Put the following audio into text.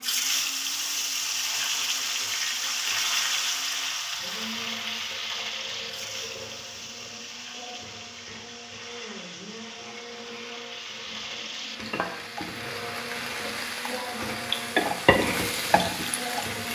(no speech)